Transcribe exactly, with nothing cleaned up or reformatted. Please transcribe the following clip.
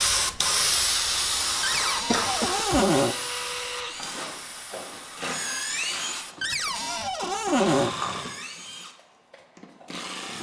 Oh.